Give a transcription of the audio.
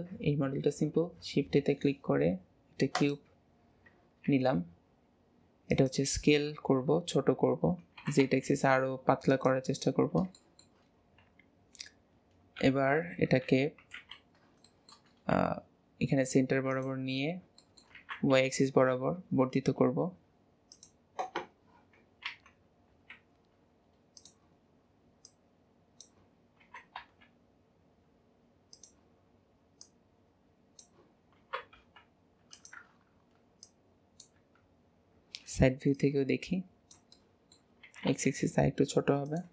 এই মডেলটা simple shift এতে ক্লিক করে একটা কিউব নিলাম এটা হচ্ছে স্কেল করব ছোট করব জেড অ্যাক্সিস আরো পাতলা করার চেষ্টা করব এবার এটাকে এখানে সেন্টার বরাবর নিয়ে y অ্যাক্সিস বরাবর বর্ধিত করব সাইড ভিউ থেকেও দেখি x অ্যাক্সিস একটু ছোট হবে